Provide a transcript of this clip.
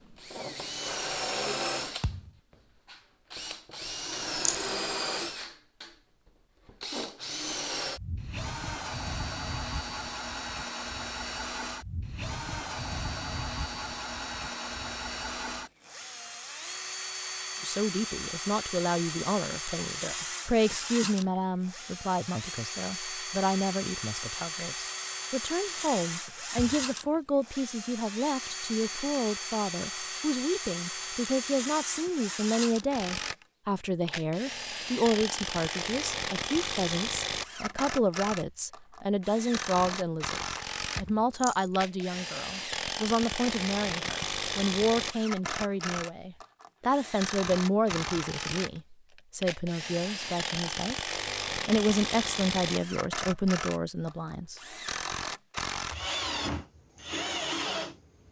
so deeply as not to allow you the honour of paying the bill. Pray excuse me, madame, replied Monte Cristo, but I never eat muscatel grapes. Return home, and give the 4 gold pieces you have left to your poor old father, who's weeping because he has not seen you for many a day. After the hare, he ordered some partridges, a few pheasants, a couple of rabbits, and a dozen frogs and lizards. At Malta I loved a young girl, was on the point of marrying her, when war came and carried me away. That offense would have been more than pleasing to me, said Pinocchio, scratching his head, and it was an excellent idea of yours to open the doors and the blinds.